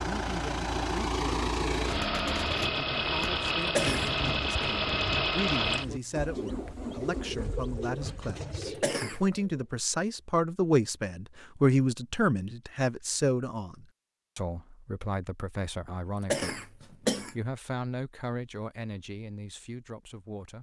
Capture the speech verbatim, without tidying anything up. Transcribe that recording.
reading him as he sat at work, a lecture upon the lattice clefts, and pointing to the precise part of the waistband where he was determined to have it sewed on. "So," replied the professor ironically, "you have found no courage or energy in these few drops of water?"